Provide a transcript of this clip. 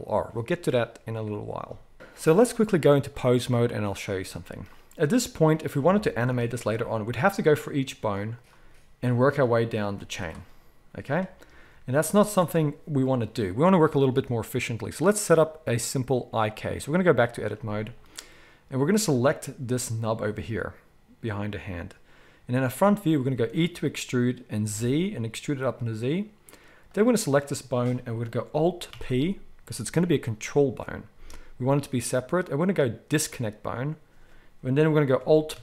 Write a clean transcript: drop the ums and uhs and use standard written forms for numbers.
R. We'll get to that in a little while. So let's quickly go into pose mode and I'll show you something. At this point, if we wanted to animate this later on, we'd have to go for each bone and work our way down the chain, okay? And that's not something we want to do. We want to work a little bit more efficiently. So let's set up a simple IK. So we're going to go back to edit mode and we're going to select this nub over here behind a hand. And in our front view, we're going to go E to extrude and Z and extrude it up into Z. Then we're going to select this bone and we're going to go Alt P because it's going to be a control bone. We want it to be separate. And we're going to go disconnect bone. And then we're going to go Alt